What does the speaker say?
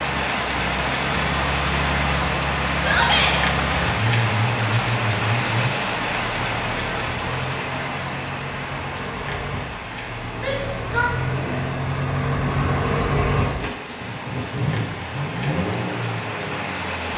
(no speech)